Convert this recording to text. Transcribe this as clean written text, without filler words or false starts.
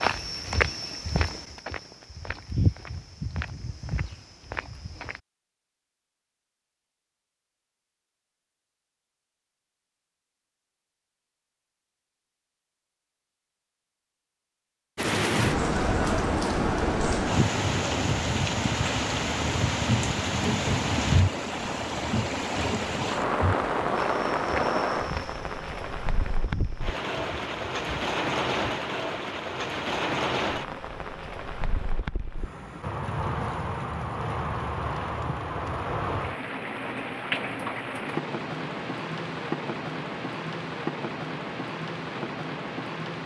(no speech)